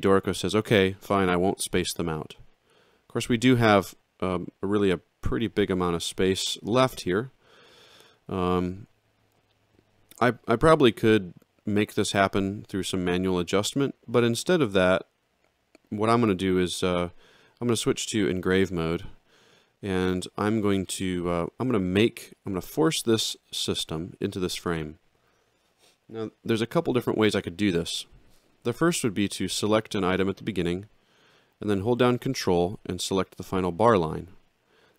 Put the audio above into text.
Dorico says, okay, fine, I won't space them out. Of course, we do have really a pretty big amount of space left here. I probably could make this happen through some manual adjustment, but instead of that, what I'm going to do is I'm going to switch to engrave mode, and I'm going to force this system into this frame. Now, there's a couple different ways I could do this. The first would be to select an item at the beginning, and then hold down Control and select the final bar line.